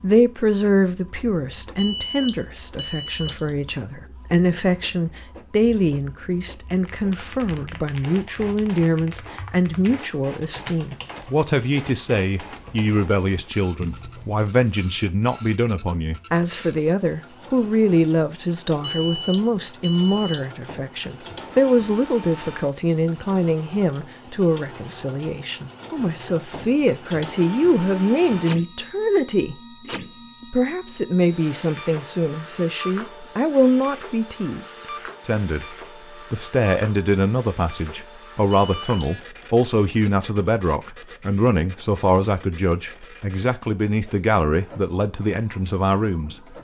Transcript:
They preserve the purest and tenderest affection for each other, an affection daily increased and confirmed by mutual endearments and mutual esteem. What have ye to say, ye rebellious children? Why vengeance should not be done upon you. As for the other, who really loved his daughter with the most immoderate affection, there was little difficulty in inclining him to a reconciliation. "Oh, my Sophia," cries he, "you have named an eternity." "Perhaps it may be something soon," says she. "I will not be teased." It's ended. The stair ended in another passage, or rather tunnel, also hewn out of the bedrock, and running, so far as I could judge, exactly beneath the gallery that led to the entrance of our rooms.